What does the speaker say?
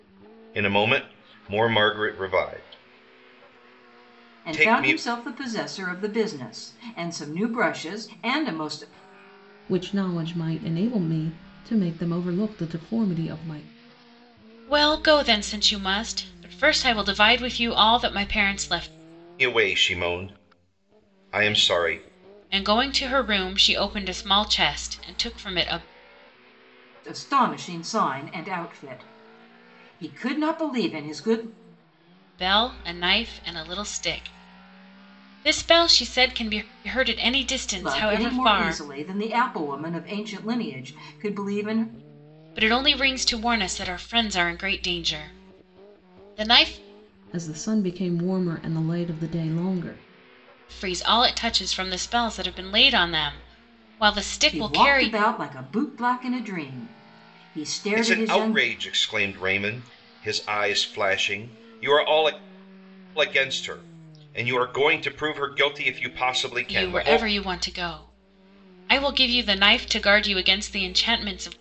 In a moment, more Margaret revived. And found himself the possessor of the business, and some new brushes, and a most... which knowledge might enable me to make them overlook the deformity of my... Well, go then, since you must. But first I will divide with you all that my parents left. Away, she moaned. I am sorry. And going to her room, she opened a small chest, and took from it a astonishing sign and outfit. He could not believe in his good... bell, a knife, and a little stick. This bell, she said, can be heard at any distance, however far. More easily than the apple woman of ancient lineage could believe in... But it only rings to warn us that our friends are in great danger. The knife... As the sun became warmer and the light of the day longer... frees all it touches from the spells that have been laid on them, while the stick will carry... He walked about like a bootblack in a dream. He stared at his young... It's an outrage, exclaimed Raymond, his eyes flashing. You are all against her, and you are going to prove her guilty if you possibly can. You wherever you want to go. I will give you the knife to guard you against the enchantments of...